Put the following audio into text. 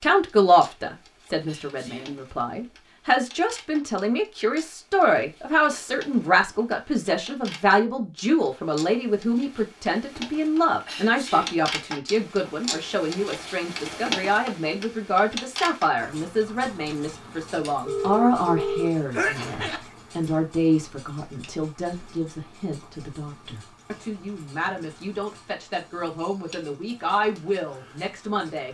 "Count Galofta," said Mr. Redmain in reply, "has just been telling me a curious story of how a certain rascal got possession of a valuable jewel from a lady with whom he pretended to be in love, and I thought the opportunity a good one for showing you a strange discovery I have made with regard to the sapphire Mrs. Redmain missed for so long. Are our hairs red, and our days forgotten, till death gives a hint to the doctor? To you, madam, if you don't fetch that girl home within the week, I will, next Monday."